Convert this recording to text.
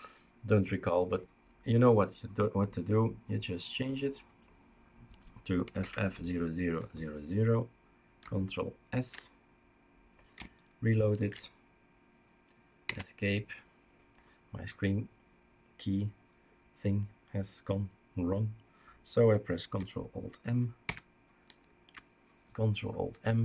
Don't recall, but you know what to do. You just change it to FF0000, Control S, reload it, escape. My screen key thing has gone wrong, so I press Control Alt M, Control Alt M.